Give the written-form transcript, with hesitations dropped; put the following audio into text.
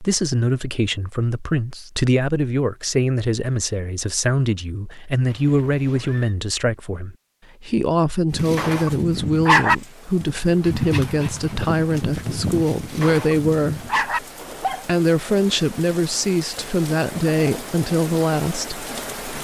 This is a notification from the prince to the abbot of York, saying that his emissaries have sounded you and that you are ready with your men to strike for him. He often told me that it was William who defended him against a tyrant at the school where they were, and their friendship never ceased from that day until the last.